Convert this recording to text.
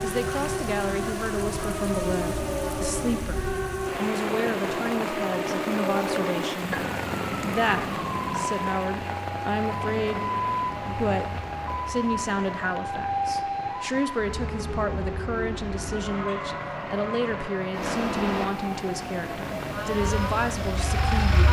As they crossed the gallery, he heard a whisper from below, "The sleeper," and was aware of a turning of heads, a thing of observation. "That," said Howard. "I'm afraid..." "What?" Sidney sounded Halifax. Shrewsbury took his part with a courage and decision which, at a later period, seemed to be wanting to his character. It is advisable to seclude you